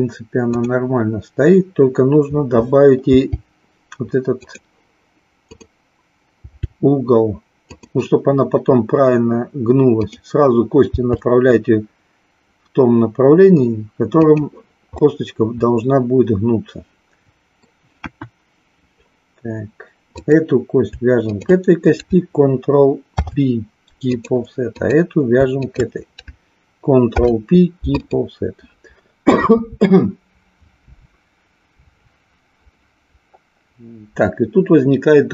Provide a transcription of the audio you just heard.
В принципе, она нормально стоит, только нужно добавить ей вот этот угол, ну, чтобы она потом правильно гнулась. Сразу кости направляйте в том направлении, в котором косточка должна будет гнуться. Так, эту кость вяжем к этой кости, Ctrl-P, Keep Offset, а эту вяжем к этой, Ctrl-P, Keep Offset. Так, и тут возникает